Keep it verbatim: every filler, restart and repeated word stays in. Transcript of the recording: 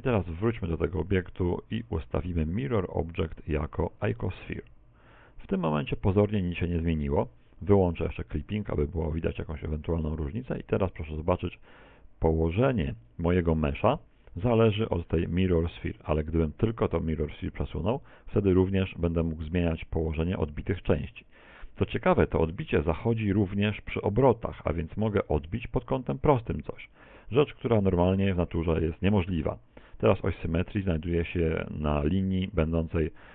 Teraz wróćmy do tego obiektu i ustawimy Mirror Object jako Icosphere. W tym momencie pozornie nic się nie zmieniło. Wyłączę jeszcze clipping, aby było widać jakąś ewentualną różnicę i teraz proszę zobaczyć, położenie mojego mesha zależy od tej Mirror Sphere, ale gdybym tylko to Mirror Sphere przesunął, wtedy również będę mógł zmieniać położenie odbitych części. Co ciekawe, to odbicie zachodzi również przy obrotach, a więc mogę odbić pod kątem prostym coś. Rzecz, która normalnie w naturze jest niemożliwa. Teraz oś symetrii znajduje się na linii będącej